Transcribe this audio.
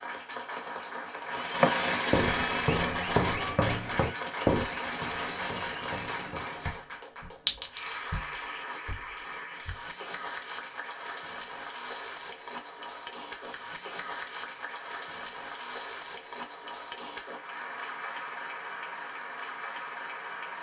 (no speech)